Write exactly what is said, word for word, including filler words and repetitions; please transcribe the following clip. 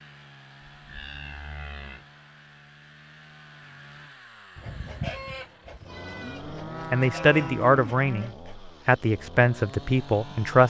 And they studied the art of reigning at the expense of the people entrusted